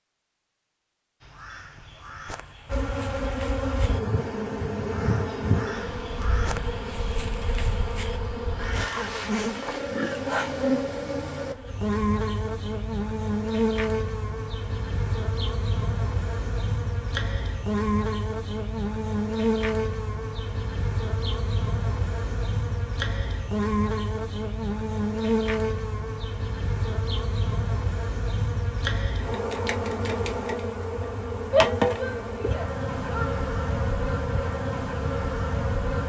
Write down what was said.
(no speech)